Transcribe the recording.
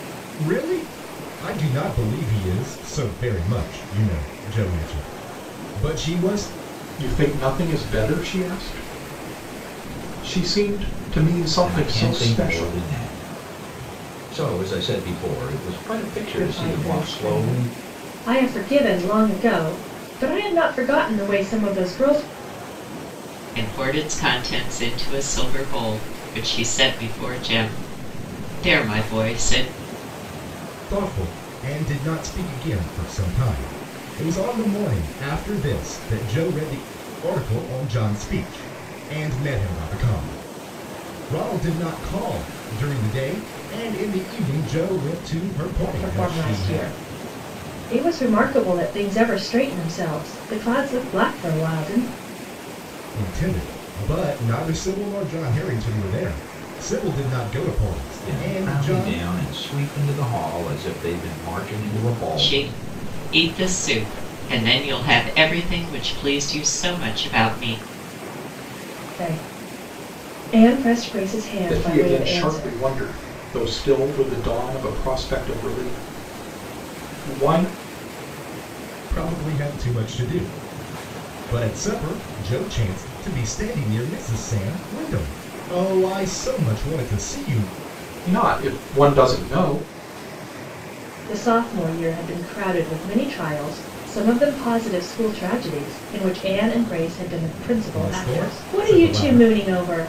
Really? I do not believe he is so very much, you know, Joe answered. But she was... You think nothing is better, she asked. She seemed to mean something so special. More than that. So, as I said before, it was quite a picture to see him walk slowly. I have forgiven long ago, but I have not forgotten the way some of those girls... and poured its contents into a silver bowl, which she set before Jem. There, my boy, said... Thoughtful, and did not speak again for some time. It was on the morning after this that Joe read the article on John's speech, and met him by the common. Ronald did not call during the day, and in the evening Joe went to her party last year. It was remarkable that things ever straighten themselves. The clouds looked black for a while, didn't they? Intended, but neither Sybil nor John Harrington were there. Sybil did not go to parties, and John down and sweep into the hall as if they'd been marching into a ball. She'd eat this soup, and then you'll have everything which pleased you so much about me. Okay. Anne pressed Grace's hand by way of answer. Sharply wondered, though still with the dawn of a prospect of relief. One probably had too much to do. But at supper, Joe chanced to be standing near Mrs. Sam Wyndham. Oh, I so much wanted to see you. Not if one doesn't know. The sophomore year had been crowded with many trials, some of them positive school tragedies, in which Anne and Grace had been the principal actors. What are you two mooning over?